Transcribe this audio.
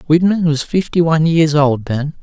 Widman was 51 years old then.